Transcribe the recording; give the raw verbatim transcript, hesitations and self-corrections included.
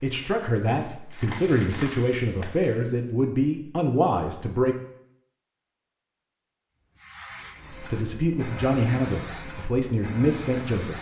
It struck her that, considering the situation of affairs, it would be unwise to break to dispute with Johnny Hannibal, a place near Miss Saint Joseph.